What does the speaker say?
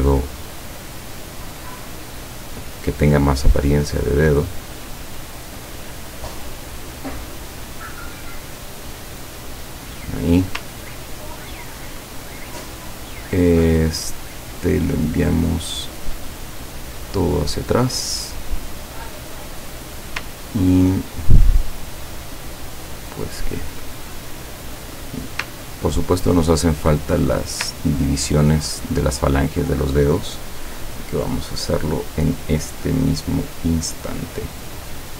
dedo que tenga más apariencia de dedo. Ahí. Lo enviamos todo hacia atrás y pues que por supuesto nos hacen falta las divisiones de las falanges de los dedos, que vamos a hacerlo en este mismo instante.